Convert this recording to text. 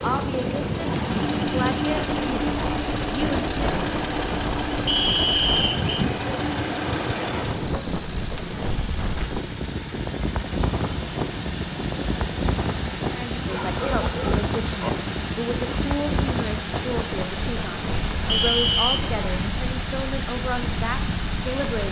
Aviatistas Gladia who was a cruel, humorous cruelty of the Teutons, arose all together and turning Philemon over on his back, they liberated